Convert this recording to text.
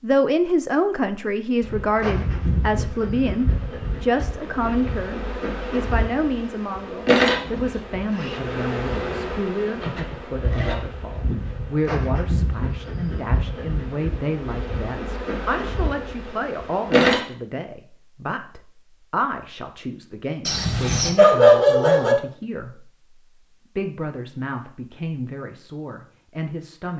though in his own country he is regarded as plebeian, just a common Kurd. He is by no means a Mongol. There was a family of Mongols who lived at the foot of the waterfall, where the water splashed and dashed in the way they liked best. I shall let you play all the rest of the day, but I shall choose the game which anybody alone to hear." Big Brother's mouth became very sore, and his stomach